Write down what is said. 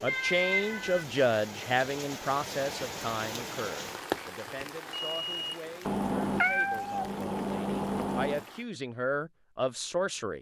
A change of judge having in process of time occurred. The defendant saw his way to turn tables on the old lady by accusing her of sorcery.